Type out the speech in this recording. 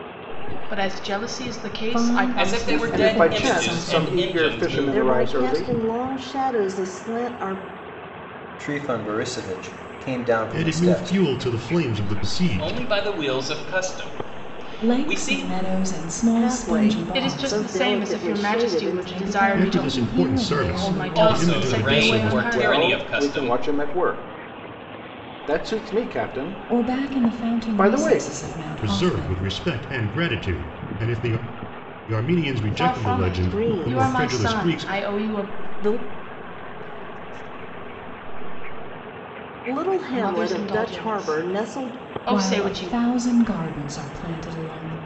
But as jealousy is the case, as if they were dead by chance, some eager fisherman arrives early. Casting long shadows aslant our... Trifon Borisovich came down from the steps. And it moved fuel to the flames of the besieged. Only by the wheels of custom. We see meadows and small spongy bonds. It is just the same as if your majesty were to desire me to this important service. Also, the rain or tyranny of custom. We can watch him at work. That suits me, Captain. Or back in the fountain. By the way, preserved with respect and gratitude. And if the Armenians rejected the legend, the more credulous Greeks... I owe you a... Little hamlet of Dutch Harbor nestled... Oh, say what you... 1,000 gardens are planted along